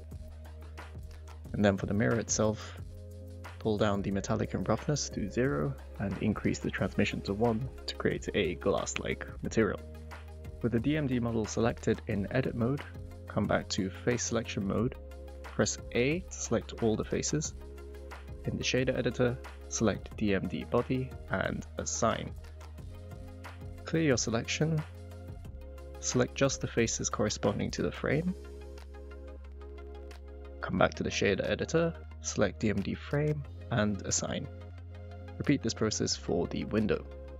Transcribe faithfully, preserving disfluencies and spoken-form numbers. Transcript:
And then for the mirror itself, pull down the metallic and roughness to zero and increase the transmission to one to create a glass-like material. With the D M D model selected in edit mode, come back to face selection mode, press A to select all the faces. In the shader editor, select D M D body and assign. Clear your selection, select just the faces corresponding to the frame. Come back to the shader editor, select D M D frame and assign. Repeat this process for the window.